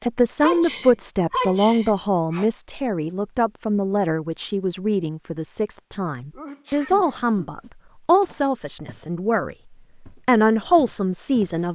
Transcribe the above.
At the sound of footsteps along the hall, Miss Terry looked up from the letter which she was reading for the 6th time. "It is all humbug, all selfishness and worry, an unwholesome season of